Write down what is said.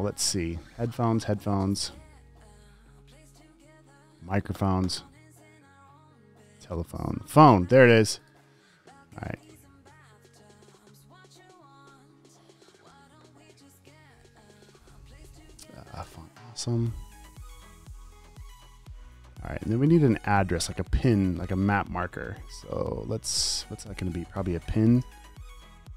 Let's see. Headphones. Microphones. Telephone. Phone. There it is. All right. Awesome. All right, and then we need an address, like a pin, like a map marker. So what's that going to be? Probably a pin.